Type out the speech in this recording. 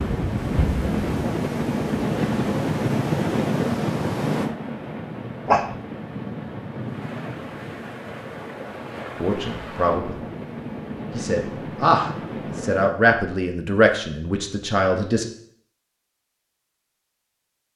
Fortune, probably. He said, "Ah!" and set out rapidly in the direction in which the child had disappeared.